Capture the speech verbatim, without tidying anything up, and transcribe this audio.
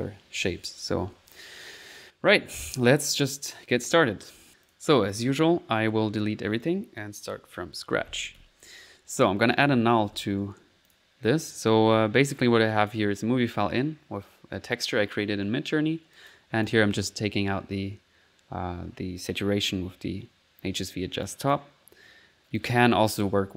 shapes. So, right, let's just get started. So as usual, I will delete everything and start from scratch. So I'm gonna add a null to this. So uh, basically what I have here is a movie file in with a texture I created in Midjourney. And here I'm just taking out the, uh, the saturation with the H S V adjust top. You can also work